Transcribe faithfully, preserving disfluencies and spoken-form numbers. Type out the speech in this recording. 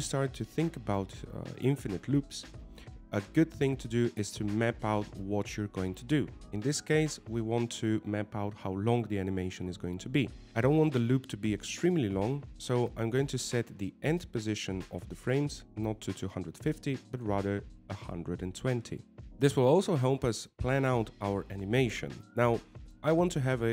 start to think about uh, infinite loops, a good thing to do is to map out what you're going to do. In this case, we want to map out how long the animation is going to be. I don't want the loop to be extremely long, so I'm going to set the end position of the frames not to two hundred fifty, but rather one hundred twenty. This will also help us plan out our animation. Now, I want to have a